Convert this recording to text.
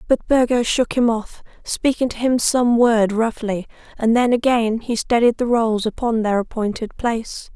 But Burgo shook him off, speaking to him some word roughly, and then again he steadied the rolls upon their appointed place.